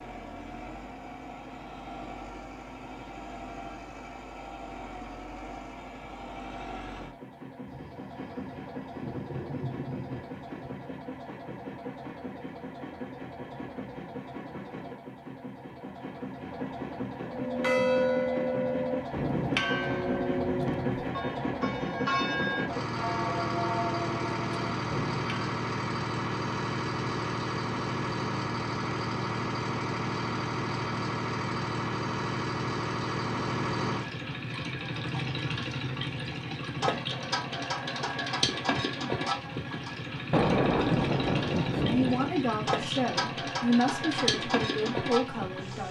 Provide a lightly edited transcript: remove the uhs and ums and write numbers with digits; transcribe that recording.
If you want a dog to show, you must be sure to get a good full-color dog.